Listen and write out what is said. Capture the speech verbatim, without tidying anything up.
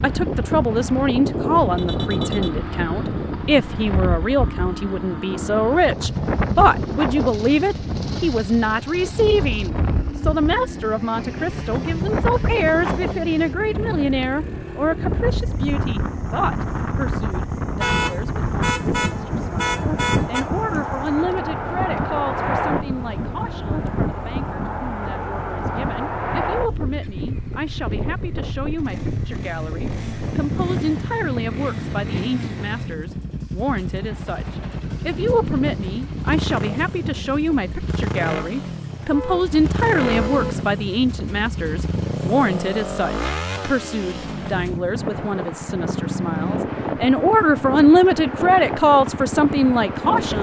I took the trouble this morning to call on the pretended count. If he were a real count, he wouldn't be so rich. But, would you believe it? He was not receiving. So the master of Monte Cristo gives himself airs befitting a great millionaire or a capricious beauty. But, pursued downstairs with my sinister smile, an order for unlimited credit calls for something like caution on the part of the banker to whom that order is given. If you will permit me, I shall be happy to show you my picture gallery, composed entirely of works by the ancient masters, warranted as such. If you will permit me, I shall be happy to show you my picture gallery, composed entirely of works by the ancient masters, warranted as such, pursued Danglars with one of his sinister smiles. An order for unlimited credit calls for something like caution